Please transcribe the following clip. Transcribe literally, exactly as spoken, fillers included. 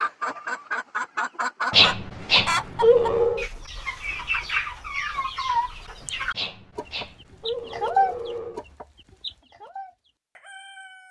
(no speech)